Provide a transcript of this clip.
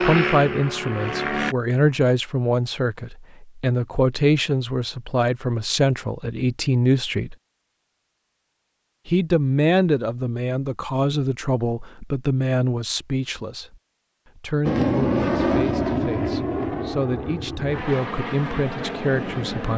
25 instruments were energized from one circuit, and the quotations were supplied from a central at 18 New Street. He demanded of the man the cause of the trouble, but the man was speechless. Turned the movies face to face, so that each type wheel could imprint its characters upon